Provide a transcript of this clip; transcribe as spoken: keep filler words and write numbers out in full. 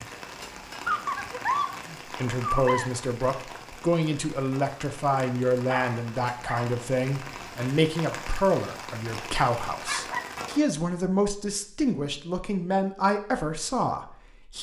interposed Mister Brooke. Going into electrifying your land and that kind of thing, and making a perler of your cow house. He is one of the most distinguished looking men I ever saw.